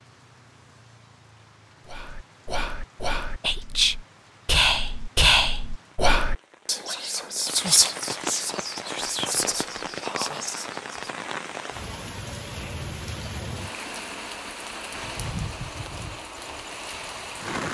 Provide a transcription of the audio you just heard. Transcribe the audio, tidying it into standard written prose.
(no speech)